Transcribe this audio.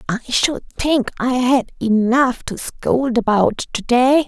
I should think I had enough to scold about today.